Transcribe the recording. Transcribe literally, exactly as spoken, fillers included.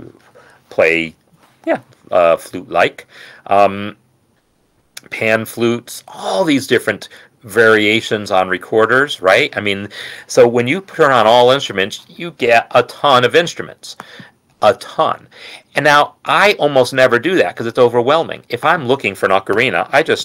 play, yeah, uh, flute-like. Um, pan flutes, all these different variations on recorders, right? I mean, so when you turn on all instruments, you get a ton of instruments, a ton. And now I almost never do that because it's overwhelming. If I'm looking for an ocarina, I just